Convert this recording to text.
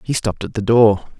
He stopped at the door.